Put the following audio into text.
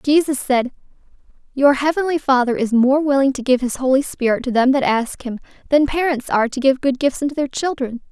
Jesus said, "Your heavenly Father is more willing to give His Holy Spirit to them that ask Him than parents are to give good gifts unto their children.